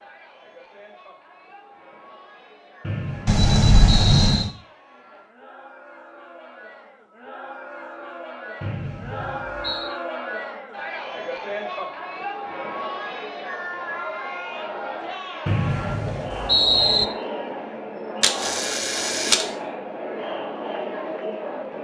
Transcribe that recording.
(no speech)